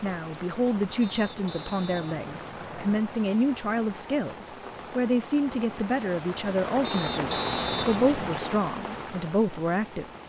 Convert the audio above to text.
Now behold the two chieftains upon their legs, commencing a new trial of skill, where they seemed to get the better of each other alternately, for both were strong, and both were active.